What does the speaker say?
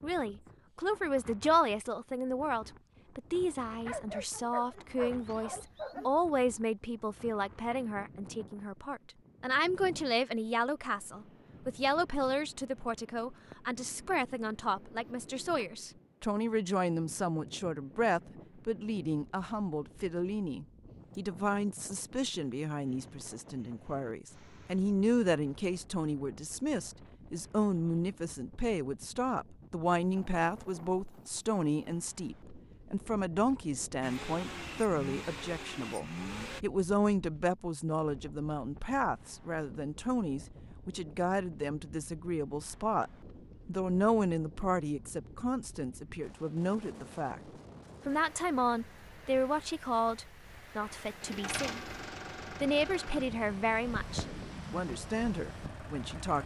Really, Clover was the jolliest little thing in the world. But these eyes and her soft, cooing voice always made people feel like petting her and taking her part. And I'm going to live in a yellow castle, with yellow pillars to the portico and a square thing on top, like Mr. Sawyer's. Tony rejoined them somewhat short of breath, but leading a humbled Fidolini. He divined suspicion behind these persistent inquiries, and he knew that in case Tony were dismissed, his own munificent pay would stop. The winding path was both stony and steep, and from a donkey's standpoint, thoroughly objectionable. It was owing to Beppo's knowledge of the mountain paths, rather than Tony's, which had guided them to this agreeable spot, though no one in the party except Constance appeared to have noted the fact. From that time on, they were what she called not fit to be seen. The neighbours pitied her very much. To understand her when she talked